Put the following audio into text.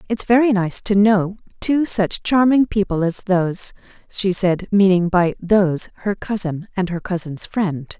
"It's very nice to know 2 such charming people as those," she said, meaning by those her cousin and her cousin's friend.